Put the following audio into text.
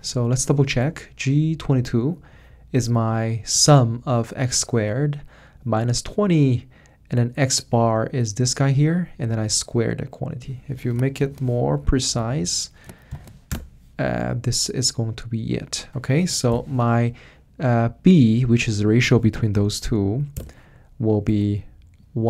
So let's double check. G22 is my sum of x squared minus 20, and then x bar is this guy here, and then I squared that quantity. If you make it more precise, this is going to be it. Okay, so my B, which is the ratio between those two, will be 1